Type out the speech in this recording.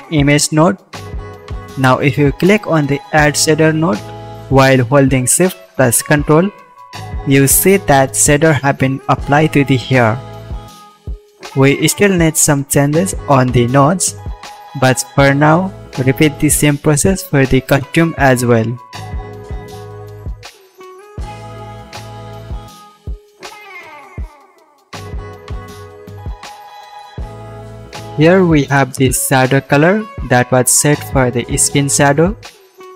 image node. Now if you click on the add shader node while holding shift plus Ctrl, you see that shader have been applied to the hair. We still need some changes on the nodes, but for now repeat the same process for the costume as well. Here we have the shadow color that was set for the skin shadow.